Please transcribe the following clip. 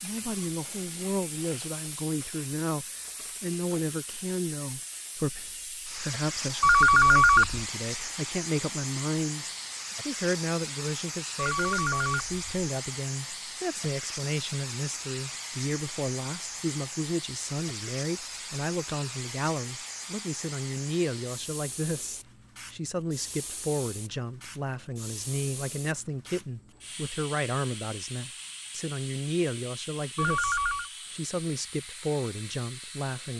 Nobody in the whole world knows what I'm going through now, and no one ever can know. Or perhaps I should take a knife with me today. I can't make up my mind. We've heard now that Delicious has fabled and Mindsy's turned up again. That's the explanation of the mystery. The year before last, Kuzma Kuzmich's son was married, and I looked on from the gallery. Let me sit on your knee, Alyosha, like this. She suddenly skipped forward and jumped, laughing on his knee like a nestling kitten, with her right arm about his neck. Sit on your knee, Alyosha, like this. She suddenly skipped forward and jumped, laughing